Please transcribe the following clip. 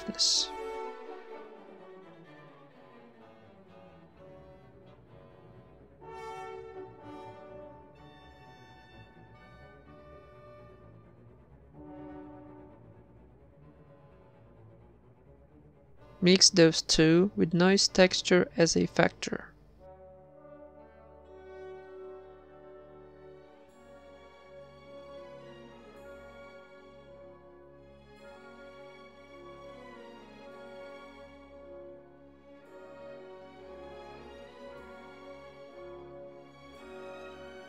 this. Mix those two with noise texture as a factor.